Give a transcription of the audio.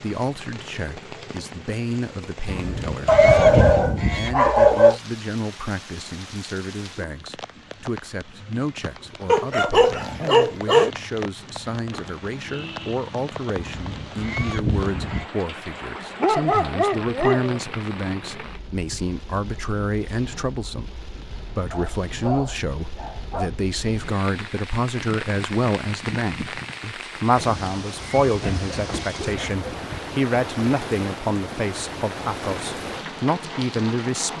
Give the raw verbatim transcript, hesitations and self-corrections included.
The altered check is the bane of the paying teller, and it is the general practice in conservative banks to accept no checks or other payments, which shows signs of erasure or alteration in either words or figures. Sometimes the requirements of the banks may seem arbitrary and troublesome, but reflection will show that they safeguard the depositor as well as the bank. Mazahan was foiled in his expectation. He read nothing upon the face of Athos, not even the respect